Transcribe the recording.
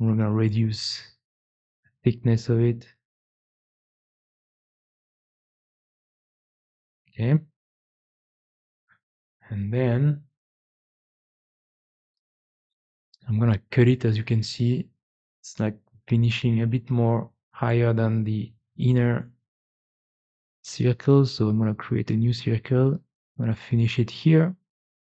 We're going to reduce the thickness of it. Okay. And then I'm going to cut it. As you can see, it's like finishing a bit more higher than the inner circle. So I'm going to create a new circle. I'm going to finish it here.